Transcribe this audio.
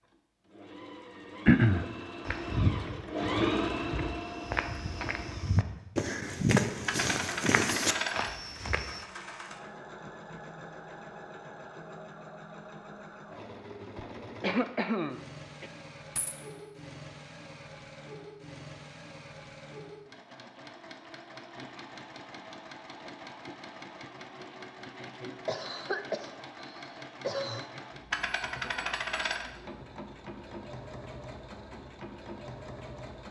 (no speech)